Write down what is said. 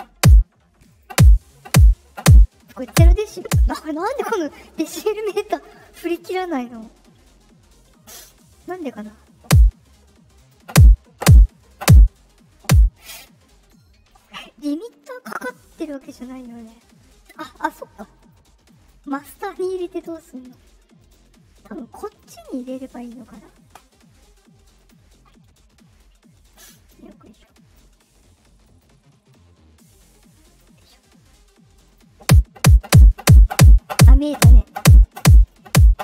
これゼロデシベル。なんでこのデシベルメーター振り切らないの？なんでかな。リミッターかかってるわけじゃないのね。そっか。マスターに入れてどうすんの？多分こっちに入れればいいのかな。よくいしょ。見えたね。